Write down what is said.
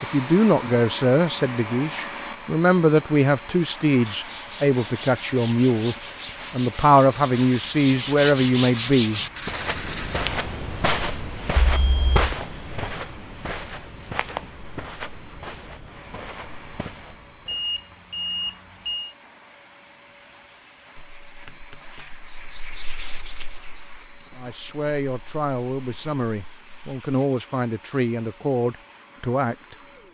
If you do not go, sir, said De Guiche, remember that we have 2 steeds able to catch your mule, and the power of having you seized wherever you may be. I swear your trial will be summary. One can always find a tree and a cord to act.